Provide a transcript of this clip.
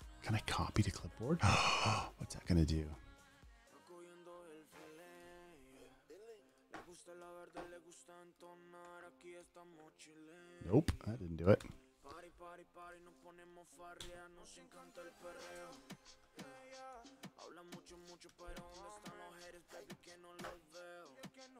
Can I copy to clipboard? What's that gonna do? Nope, that didn't do it.